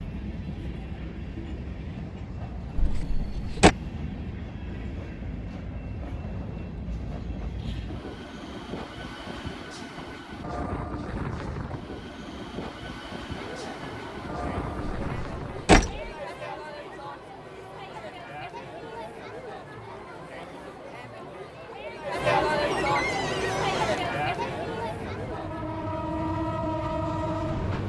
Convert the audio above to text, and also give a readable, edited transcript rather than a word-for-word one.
(no speech)